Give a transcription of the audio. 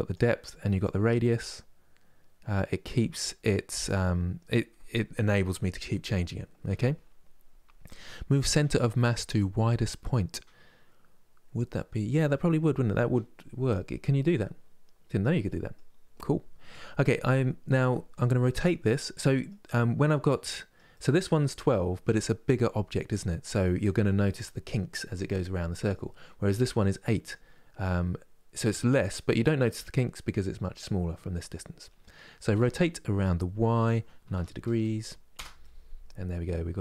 got the depth and you've got the radius. It keeps its it enables me to keep changing it. Okay. Move center of mass to widest point. Would that be? Yeah, that probably would, wouldn't it? That would work. Can you do that? Didn't know you could do that. Cool. Okay, I'm going to rotate this. So when I've got, so this one's 12, but it's a bigger object, isn't it? So you're going to notice the kinks as it goes around the circle, whereas this one is 8. So it's less, but you don't notice the kinks because it's much smaller from this distance. So rotate around the Y, 90 degrees, and there we go. We've got